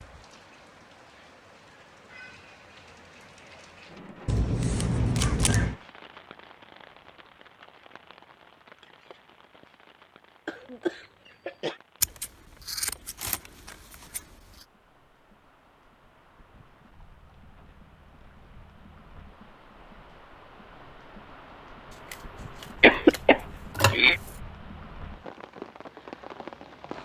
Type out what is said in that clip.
(no speech)